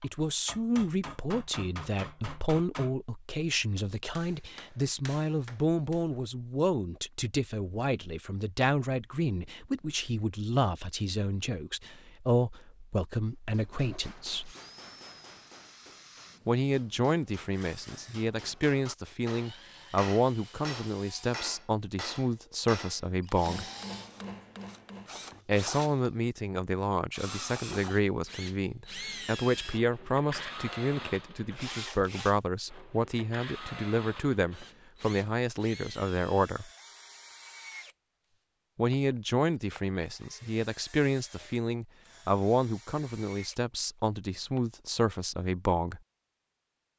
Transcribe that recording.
It was soon reported that upon all occasions of the kind the smile of Bon was wont to differ widely from the downright grin with which he would laugh at his own jokes, or welcome an acquaintance. When he had joined the Freemasons, he had experienced the feeling of one who confidently steps onto the smooth surface of a bog. A solemn meeting of the Lodge of the Second Degree was convened, at which Pierre promised to communicate to the Petersburg Brothers what he had to deliver to them from the highest leaders of their order. When he had joined the Freemasons, he had experienced the feeling of one who confidently steps onto the smooth surface of a bog.